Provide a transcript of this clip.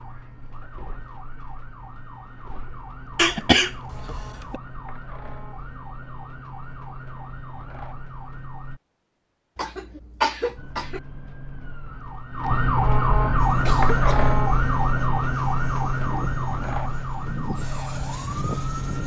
(no speech)